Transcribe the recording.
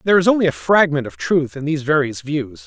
There is only a fragment of truth in these various views.